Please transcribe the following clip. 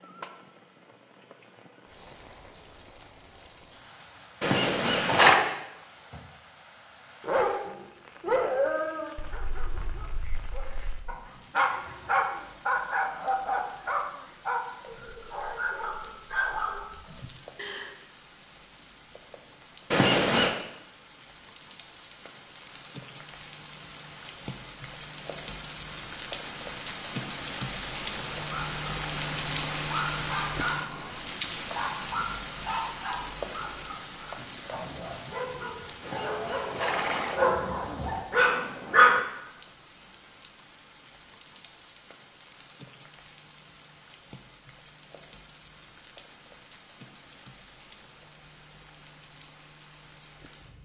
(no speech)